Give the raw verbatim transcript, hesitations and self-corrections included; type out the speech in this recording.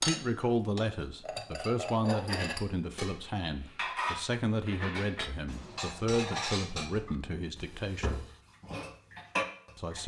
Pete recalled the letters, the first one that he had put into Philip's hand, the second that he had read to him, the third that Philip had written to his dictation. So I said,